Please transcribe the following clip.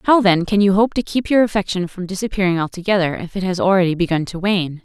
How then can you hope to keep your affection from disappearing altogether if it has already begun to wane?